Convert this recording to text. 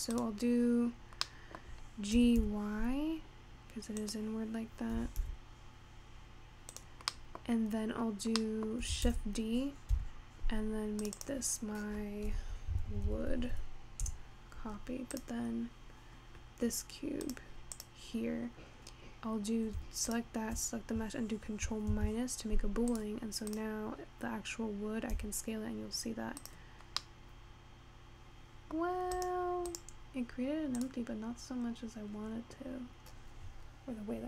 So I'll do GY because it is inward like that. And then I'll do Shift D and then make this my wood copy, but then this cube here, I'll do select that, select the mesh, and do Control minus to make a boolean, and so now the actual wood, I can scale it and you'll see that. Well, it created an empty, but not so much as I wanted to, or the way that